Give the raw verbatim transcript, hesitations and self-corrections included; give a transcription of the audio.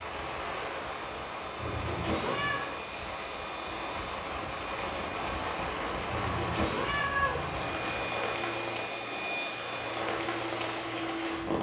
(no speech)